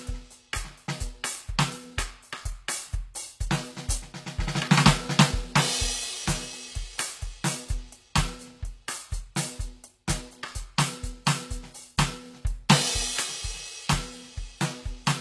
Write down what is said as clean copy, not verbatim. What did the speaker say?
(no speech)